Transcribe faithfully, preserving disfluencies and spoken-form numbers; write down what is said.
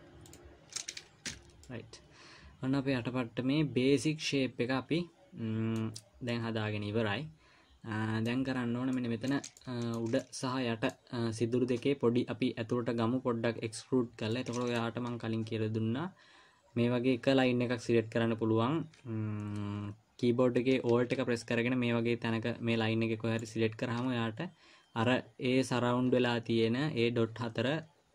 right ඔන්න අපි යටපට්ට මේ බේසික් ෂේප් එක අපි දැන් හදාගෙන ඉවරයි. දැන් කරන්න ඕන මෙන්න මෙතන උඩ සහ යට සිදුරු දෙකේ පොඩි අපි ඇතුළට ගමු පොඩ්ඩක් එක්ස්ට්‍රූඩ් කරලා. එතකොට ඔයාට මම කලින් කියලා දුන්නා මේ වගේ එක ලයින් එකක් සිලෙක්ට් කරන්න පුළුවන්. කීබෝඩ් එකේ alt එක ප්‍රෙස් කරගෙන මේ වගේ තැනක මේ ලයින් එකේ කොහේ හරි සිලෙක්ට් කරාම ඔයාට අර ඒ සරවුන්ඩ් වෙලා තියෙන ඒ ඩොට් හතර